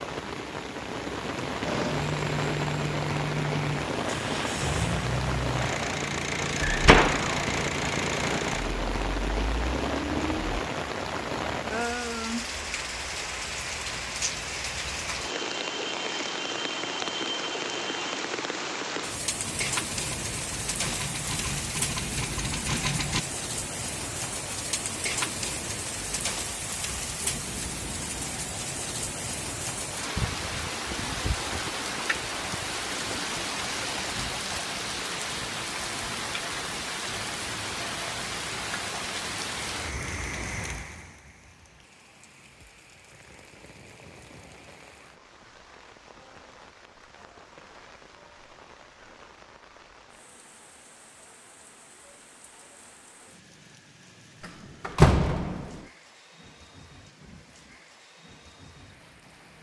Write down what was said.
(no speech)